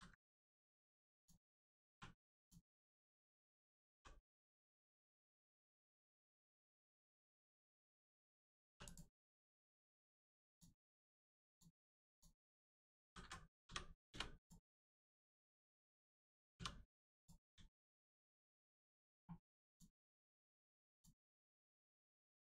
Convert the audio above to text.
(no speech)